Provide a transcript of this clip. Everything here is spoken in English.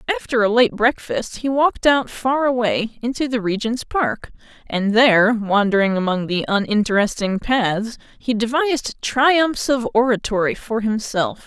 After a late breakfast, he walked out far away into the Regent's Park, and there, wandering among the uninteresting paths, he devised triumphs of oratory for himself.